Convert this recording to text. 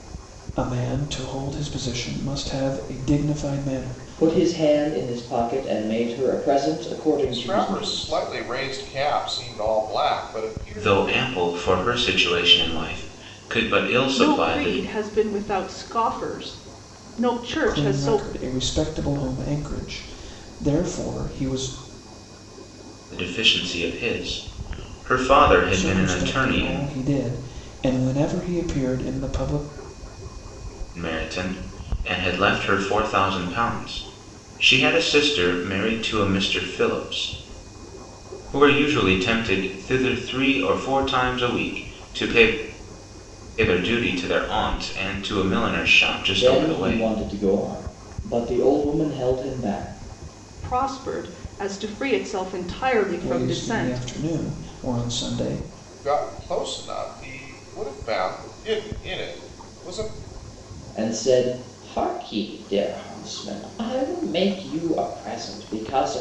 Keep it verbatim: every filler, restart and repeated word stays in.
A man, to hold his position, must have a dignified manner. Put his hand in his pocket and made her a present according to Travers' slightly raised cap seemed all black, but it appeared... Though ample for her situation in life, could but ill supply the... No creed has been without scoffers. No church Clean has record, so... A respectable home anchorage. Therefore, he was... The deficiency of his. Her father had been an attorney in... All he did, and whenever he appeared in the public... Meryton, and had left her four thousand pounds. She had a sister married to a Mister Phillips, who were usually tempted thither three or four times a week to pay their duty to their aunt and to a milliner's shop just then over the way. He wanted to go on, but the old woman held him back. Prospered as to free itself entirely from dissent. In the afternoon or on Sunday. Got close enough, he would have found hidden in it was a and said, "Hark ye, dear huntsman, I will make you a present because